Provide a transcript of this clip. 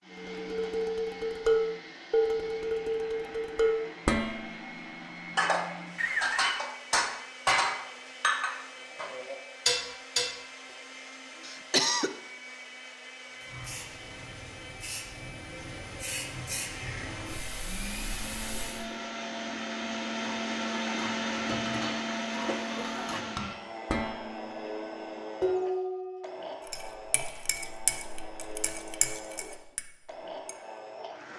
(no speech)